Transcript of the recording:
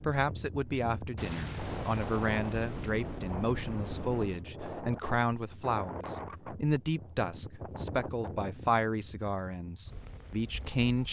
Perhaps it would be after dinner, on a veranda draped in motionless foliage and crowned with flowers, in the deep dusk, speckled by fiery cigar ends, each cane